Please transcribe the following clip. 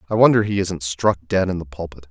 I wonder he isn't struck dead in the pulpit.